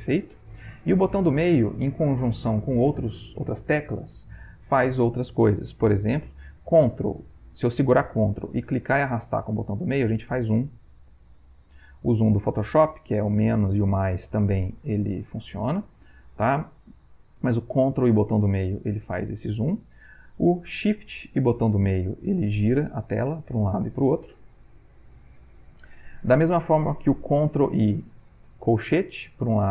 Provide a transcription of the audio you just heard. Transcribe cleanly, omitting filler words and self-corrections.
Feito? E o botão do meio, em conjunção com outras teclas, faz outras coisas. Por exemplo, Ctrl. Se eu segurar Ctrl e clicar e arrastar com o botão do meio, a gente faz zoom. O zoom do Photoshop, que é o menos e o mais, também ele funciona. Tá? Mas o Ctrl e o botão do meio, ele faz esse zoom. O Shift e botão do meio, ele gira a tela para um lado e para o outro. Da mesma forma que o Ctrl e colchete, por um lado,